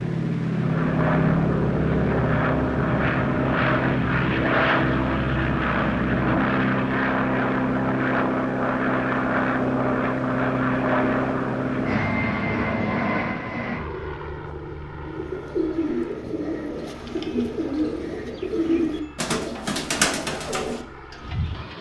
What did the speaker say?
(no speech)